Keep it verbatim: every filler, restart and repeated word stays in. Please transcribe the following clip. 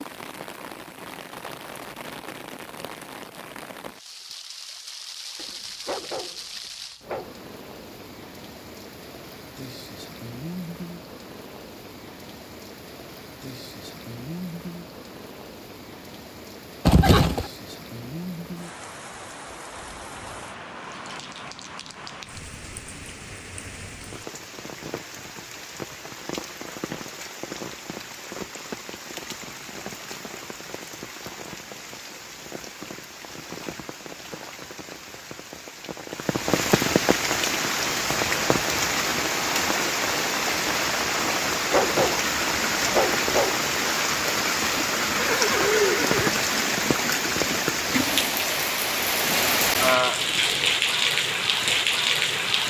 (no speech)